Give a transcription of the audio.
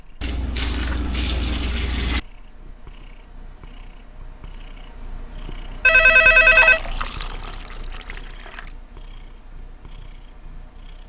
(no speech)